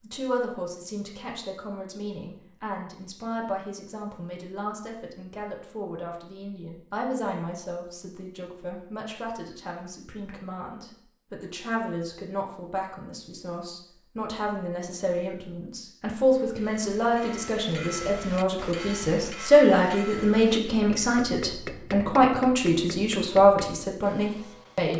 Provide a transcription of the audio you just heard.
The 2 other horses seemed to catch their comrade's meaning, and, inspired by his example, made a last effort and galloped forward after the Indian. "I resign myself," said the geographer, much flattered at having supreme command. But the travellers could not fall back on this resource, not having the necessary implements, and forthwith commenced a lively discussion of this ethnological thesis, so lively that the Major became excited, and, quite contrary to his usual suavity, said bluntly, "Hey,